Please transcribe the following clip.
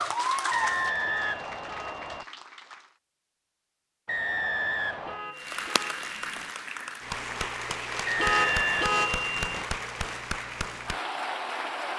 (no speech)